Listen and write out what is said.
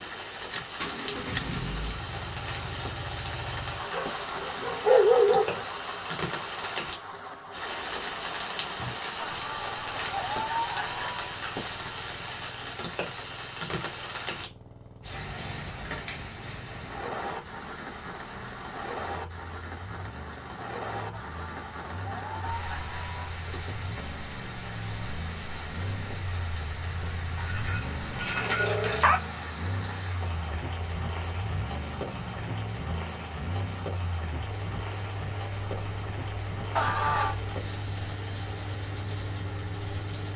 (no speech)